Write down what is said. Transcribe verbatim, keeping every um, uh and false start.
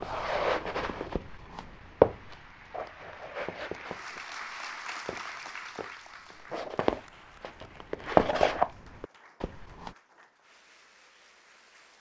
(no speech)